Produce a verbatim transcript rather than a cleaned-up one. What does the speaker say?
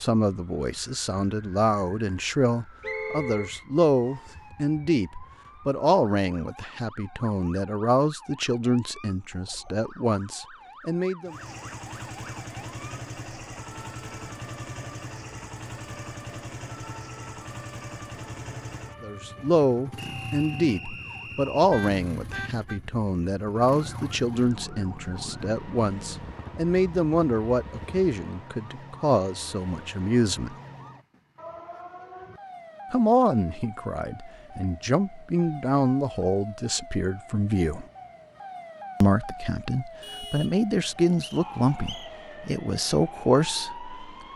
Some of the voices sounded loud and shrill, others low and deep, but all rang with a happy tone that aroused the children's interest at once and made them... Others low and deep, but all rang with a happy tone that aroused the children's interest at once and made them wonder what occasion could cause so much amusement. "Come on," he cried, and jumping down the hole disappeared from view. Remarked the captain, but it made their skins look lumpy. It was so coarse